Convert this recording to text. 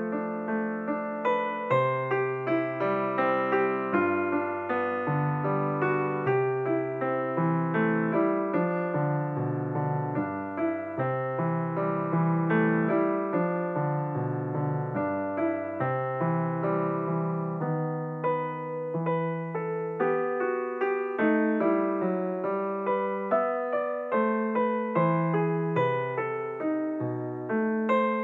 (no speech)